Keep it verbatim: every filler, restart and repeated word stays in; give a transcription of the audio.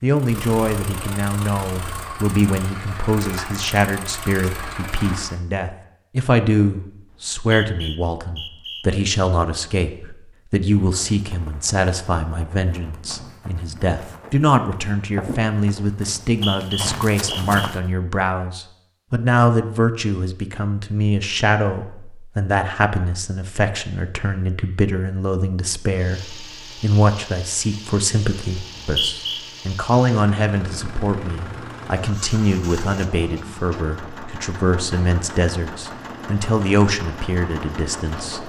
The only joy that he can now know will be when he composes his shattered spirit to peace and death. If I do, swear to me, Walton, that he shall not escape, that you will seek him and satisfy my vengeance in his death. Do not return to your families with the stigma of disgrace marked on your brows. But now that virtue has become to me a shadow, and that happiness and affection are turned into bitter and loathing despair, in what should I seek for sympathy? And calling on heaven to support me, I continued with unabated fervor to traverse immense deserts, until the ocean appeared at a distance.